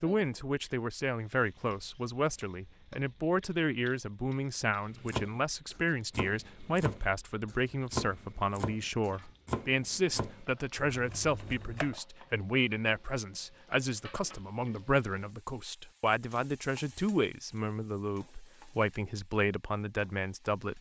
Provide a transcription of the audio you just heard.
The wind, to which they were sailing very close, was westerly, and it bore to their ears a booming sound which in less experienced ears might have passed for the breaking of surf upon a lee shore. "They insist that the treasure itself be produced and weighed in their presence, as is the custom among the Brethren of the Coast." "Why divide the treasure two ways?" murmured the Loup, wiping his blade upon the dead man's doublet.